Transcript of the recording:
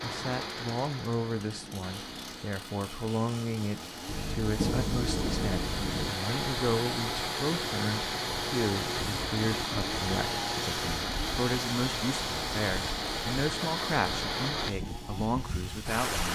sat long over this one, therefore prolonging it to its utmost extent. Long ago reached both turned to and cleared up the wreck, for it is a most useful affair, and no small craft should undertake a long cruise without one.